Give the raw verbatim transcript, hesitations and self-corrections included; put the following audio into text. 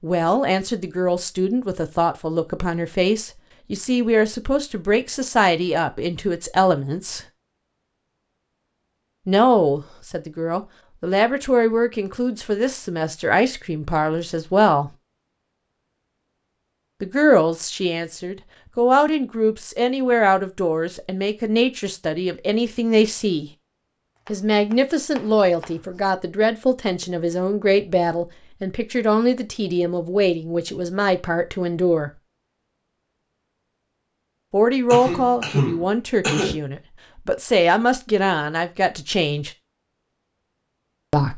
"Well," answered the girl student with a thoughtful look upon her face, "you see, we are supposed to break society up into its elements." "No," said the girl, "the laboratory work includes for this semester ice cream parlors as well." "The girls," she answered, "go out in groups anywhere out of doors and make a nature study of anything they see." His magnificent loyalty forgot the dreadful tension of his own great battle, and pictured only the tedium of waiting which it was my part to endure. Forty roll call, give you one Turkish unit. But say, I must get on. I've got to change.